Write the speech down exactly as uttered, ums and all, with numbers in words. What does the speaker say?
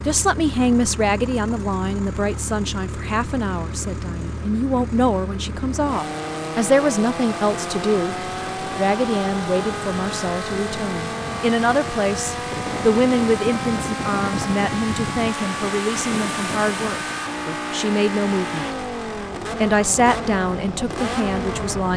"Just let me hang Miss Raggedy on the line in the bright sunshine for half an hour," said Dinah, "and you won't know her when she comes off." As there was nothing else to do, Raggedy Ann waited for Marcel to return. In another place, the women with infants in arms met him to thank him for releasing them from hard work. She made no movement, and I sat down and took the hand which was lying